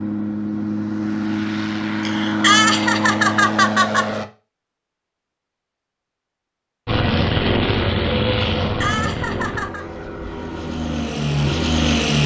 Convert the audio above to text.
(no speech)